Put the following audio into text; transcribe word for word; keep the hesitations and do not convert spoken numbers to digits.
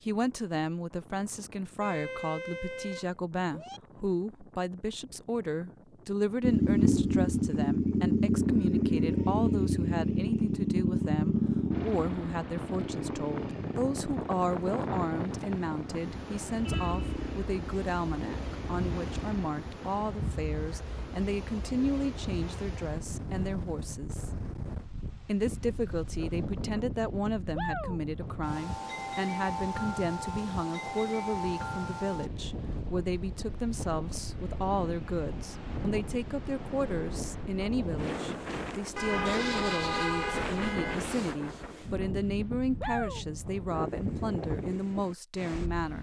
He went to them with a Franciscan friar called Le Petit Jacobin, who, by the bishop's order, delivered an earnest address to them and excommunicated all those who had anything to do with them or who had their fortunes told. Those who are well armed and mounted he sent off with a good almanac, on which are marked all the fairs, and they continually changed their dress and their horses. In this difficulty they pretended that one of them had committed a crime, and had been condemned to be hung a quarter of a league from the village, where they betook themselves with all their goods. When they take up their quarters in any village, they steal very little in its immediate vicinity, but in the neighboring parishes they rob and plunder in the most daring manner.